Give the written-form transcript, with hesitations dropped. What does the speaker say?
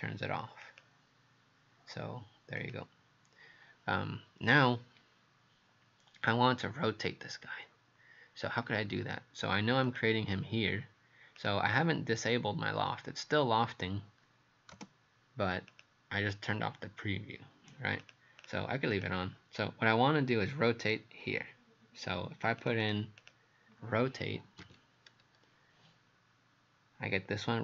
turns it off. So there you go. Now I want to rotate this guy. So how could I do that? So I know I'm creating him here. So I haven't disabled my loft. It's still lofting, but I just turned off the preview, right? So I could leave it on. So what I want to do is rotate here. So if I put in rotate, I get this one,